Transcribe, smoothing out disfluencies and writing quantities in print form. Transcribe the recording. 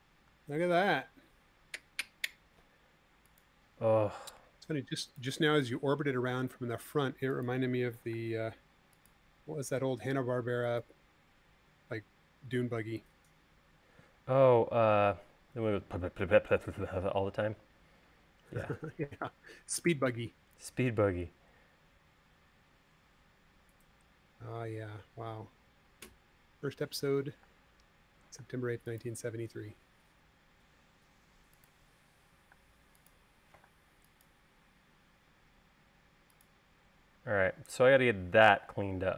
Look at that. Oh. It's funny, just now as you orbited around from the front, it reminded me of the, what was that old Hanna-Barbera, like, dune buggy? Oh, the one with all the time? Yeah. Yeah. Speed buggy. Speed buggy. Oh, yeah. Wow. First episode, September 8th, 1973. All right, so I got to get that cleaned up.